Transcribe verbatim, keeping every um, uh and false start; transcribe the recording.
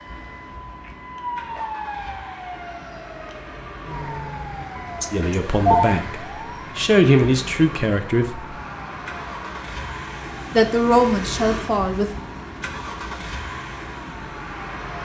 Silly upon the back showed him in his true character of that the Romans shall fall with